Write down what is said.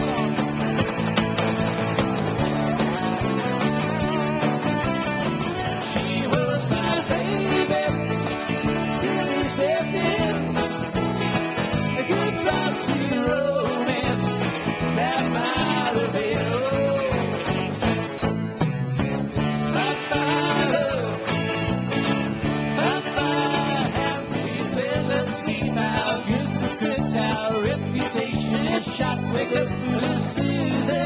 (no speech)